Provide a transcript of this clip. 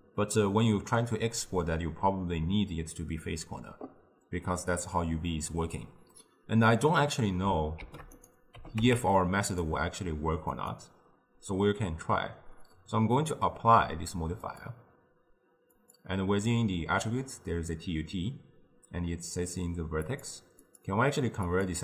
But when you try to export that, you probably need it to be phase corner, because that's how UV is working. And I don't actually know if our method will actually work or not, so we can try. So I'm going to apply this modifier, and within the attributes there is a TUT, and it sits in the vertex. Can we actually convert this